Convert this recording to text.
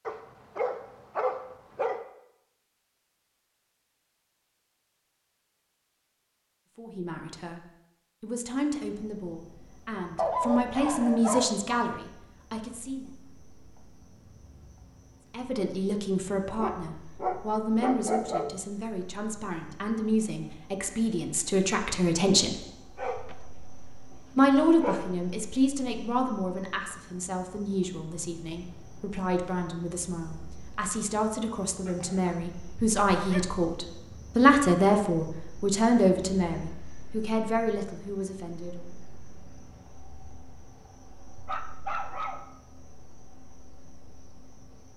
Before he married her, it was time to open the ball, and from my place in the musicians' gallery, I could see them evidently looking for a partner, while the men resorted to some very transparent and amusing expedients to attract her attention. "My Lord of Buckingham is pleased to make rather more of an ass of himself than usual this evening," replied Brandon with a smile, as he started across the room to Mary, whose eye he had caught. The latter, therefore, were turned over to Mary, who cared very little who was offended.